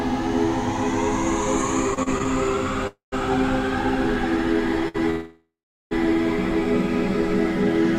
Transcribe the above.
(no speech)